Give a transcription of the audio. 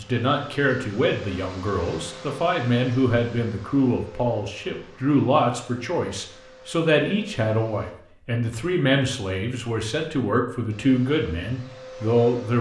did not care to wed the young girls, the 5 men who had been the crew of Paul's ship drew lots for choice, so that each had a wife. And the 3 men slaves were set to work for the 2 good men, though there